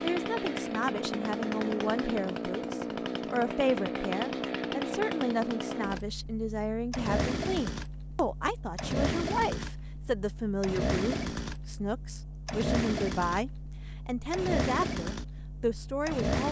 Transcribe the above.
There is nothing snobbish in having only one pair of boots, or a favorite pair, and certainly nothing snobbish in desiring to have them clean. "Oh, I thought she was your wife," said the familiar boot, Snooks, wishing him good by, and 10 minutes after, the story was all